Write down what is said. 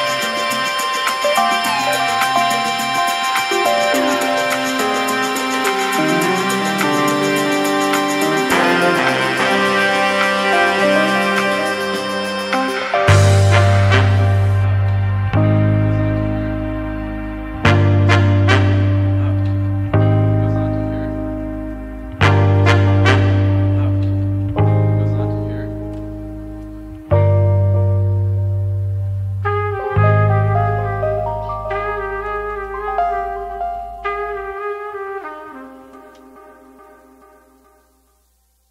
(no speech)